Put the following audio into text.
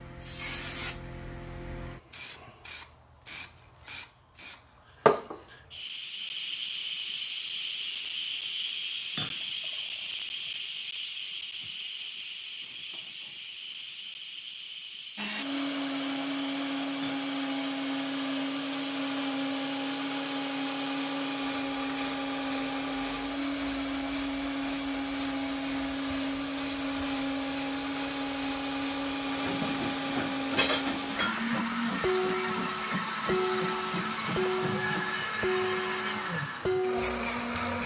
(no speech)